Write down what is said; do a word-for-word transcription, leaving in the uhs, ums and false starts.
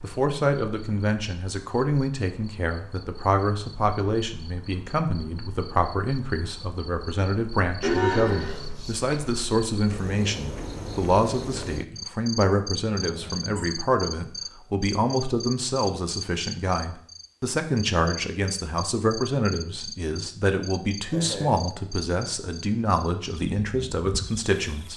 The foresight of the Convention has accordingly taken care that the progress of population may be accompanied with a proper increase of the representative branch of the government. Besides this source of information, the laws of the state, framed by representatives from every part of it, will be almost of themselves a sufficient guide. The second charge against the House of Representatives is that it will be too small to possess a due knowledge of the interest of its constituents.